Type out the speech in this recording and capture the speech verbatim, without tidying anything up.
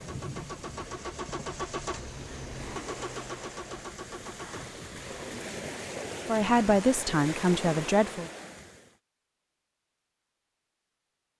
For I had by this time come to have a dreadful